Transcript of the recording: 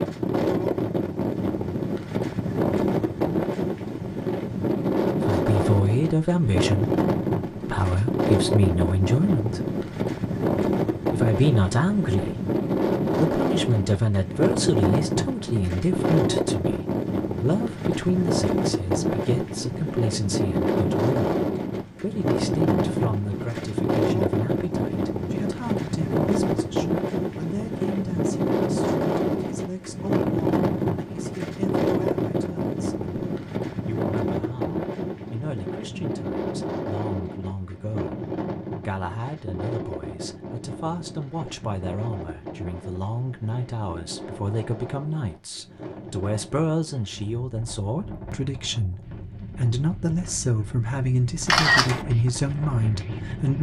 Devoid of ambition, power gives me no enjoyment. If I be not angry, the punishment of an adversary is totally indifferent to me. Love between the sexes begets a complacency and goodwill, very distinct from the gratification of an appetite. She had hardly taken this position when there came dancing on the street with his legs all along and his feet everywhere by turns. You remember how, in early Christian times, long ago, Galahad and other boys had to fast and watch by their armor during the long night hours before they could become knights, to wear spurs and shield and sword? Prediction, and not the less so from having anticipated it in his own mind, and